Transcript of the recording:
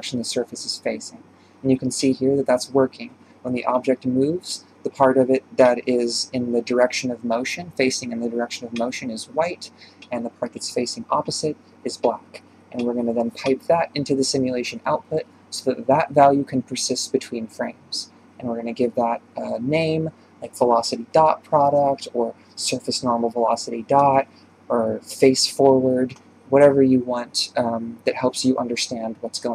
direction the surface is facing. And you can see here that that's working. When the object moves, the part of it that is in the direction of motion, facing in the direction of motion, is white, and the part that's facing opposite is black. And we're going to then pipe that into the simulation output so that that value can persist between frames. And we're going to give that a name, like velocity dot product, or surface normal velocity dot, or face forward, whatever you want that helps you understand what's going on.